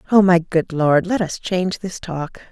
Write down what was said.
Oh, my good Lord, let us change this talk.